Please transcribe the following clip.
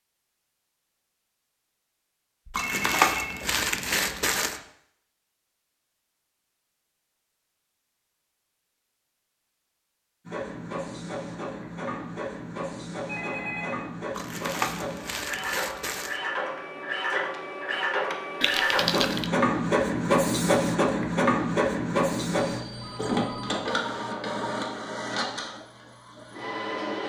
(no speech)